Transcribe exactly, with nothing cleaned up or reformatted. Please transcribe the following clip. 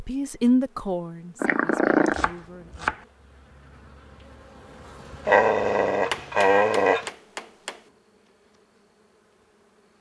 Puppies in the corn, said Miss Bennet over and over.